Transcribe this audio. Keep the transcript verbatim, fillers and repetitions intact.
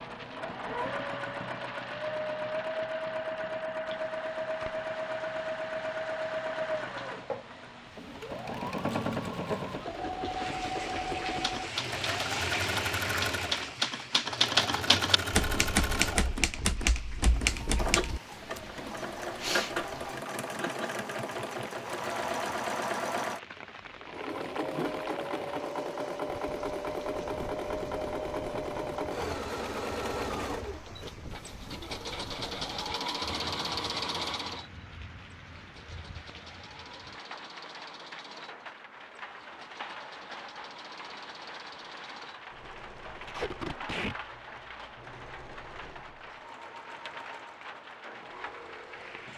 (no speech)